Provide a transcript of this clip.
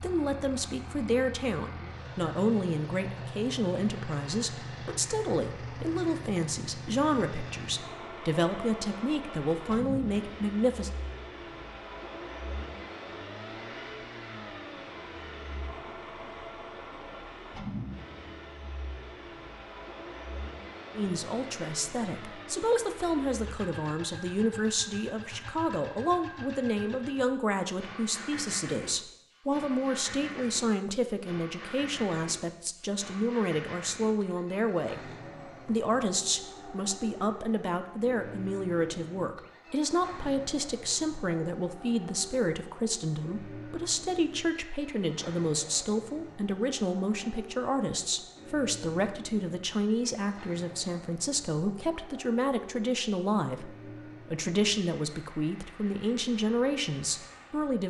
then let them speak for their town, not only in great occasional enterprises, but steadily in little fancies, genre pictures, developing a technique that will finally make magnificent. Ultra aesthetic. Suppose the film has the coat of arms of the University of Chicago, along with the name of the young graduate whose thesis it is. While the more stately scientific and educational aspects just enumerated are slowly on their way, the artists must be up and about their ameliorative work. It is not pietistic simpering that will feed the spirit of Christendom, but a steady church patronage of the most skillful and original motion picture artists. First, the rectitude of the Chinese actors of San Francisco who kept the dramatic tradition alive, a tradition that was bequeathed from the ancient generations, early